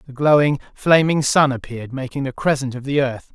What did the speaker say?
The glowing, flaming sun appeared, making a crescent of the earth.